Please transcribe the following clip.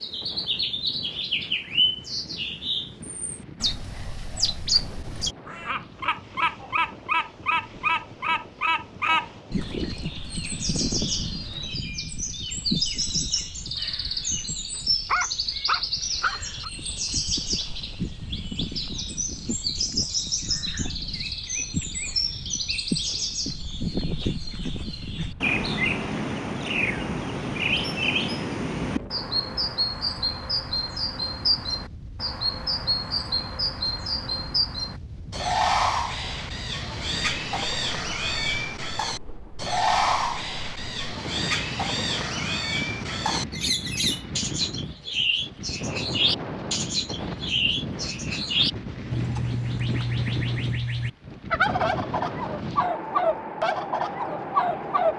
(no speech)